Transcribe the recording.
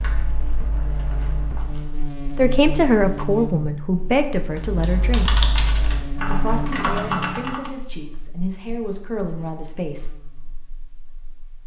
There came to her a poor woman who begged of her to let her drink. The frosty air had crimsoned his cheeks, and his hair was curling round his face.